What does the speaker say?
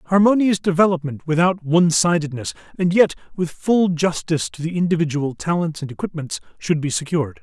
Harmonious development without one-sidedness, and yet with full justice to the individual talents and equipments, should be secured.